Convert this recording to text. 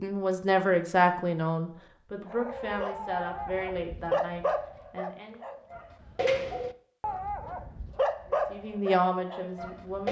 was never exactly known, but the Brooke family sat up very late that night, and any receiving the homage of his woman